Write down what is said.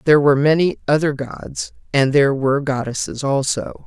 There were many other gods, and there were goddesses also.